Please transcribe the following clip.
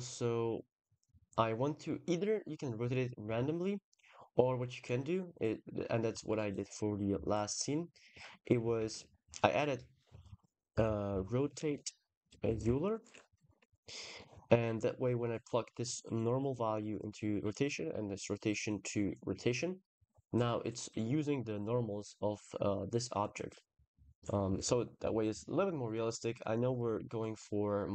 So I want to either you can rotate it randomly, or what you can do, and that's what I did for the last scene. It was I added rotate Euler, and that way when I plug this normal value into rotation and this rotation to rotation, now it's using the normals of this object. So that way it's a little bit more realistic. I know we're going for